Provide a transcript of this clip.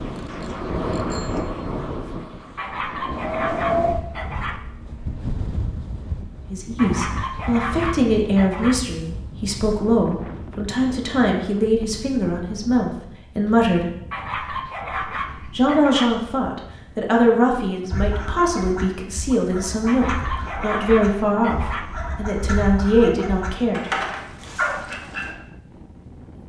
His ease, while affecting an air of mystery, he spoke low. From time to time he laid his finger on his mouth and muttered. Jean Valjean thought that other ruffians might possibly be concealed in some nook, not very far off, and that Thénardier did not care.